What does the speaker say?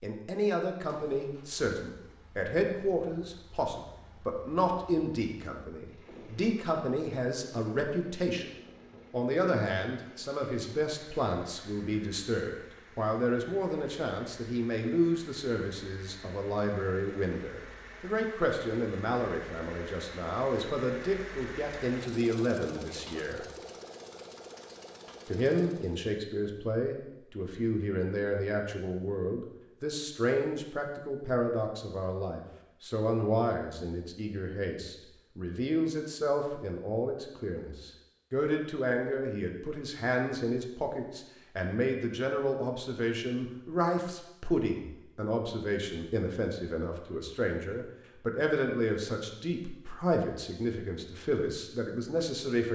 In any other company, certainly. At headquarters, possibly. But not in D Company. D Company has a reputation. On the other hand, some of his best plants will be disturbed, while there is more than a chance that he may lose the services of a library window. The great question in the Mallory family just now is whether Dick will get into the 11 this year. To him, in Shakespeare's play, to a few here and there in the actual world, this strange practical paradox of our life, so unwise in its eager haste, reveals itself in all its clearness. Goaded to anger, he had put his hands in his pockets and made the general observation, "Rife's pudding," an observation inoffensive enough to a stranger, but evidently of such deep private significance to Phyllis that it was necessary for